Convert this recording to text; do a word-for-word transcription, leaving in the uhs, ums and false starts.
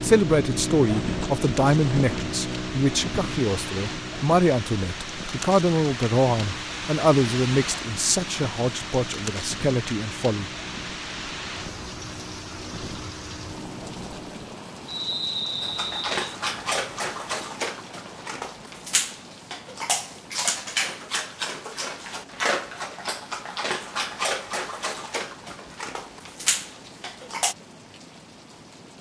celebrated story of the diamond necklace, in which Cagliostro, Marie Antoinette, the Cardinal de Rohan, and others were mixed in such a hodgepodge of rascality and folly.